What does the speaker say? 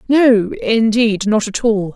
No, indeed, not at all.